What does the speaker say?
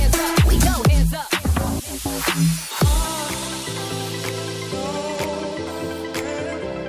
(no speech)